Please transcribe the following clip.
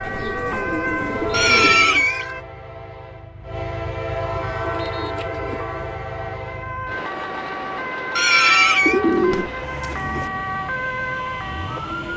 (no speech)